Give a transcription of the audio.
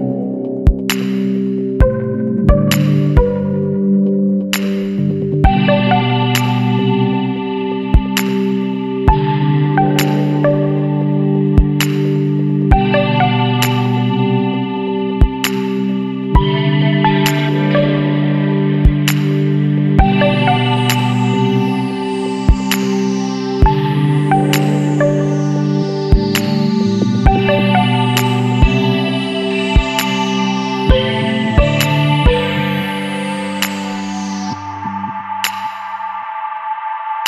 (no speech)